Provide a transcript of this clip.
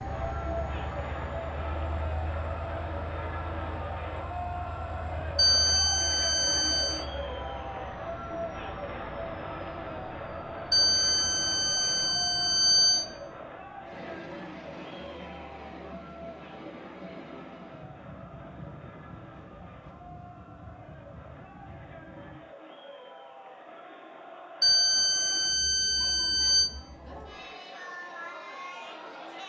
(no speech)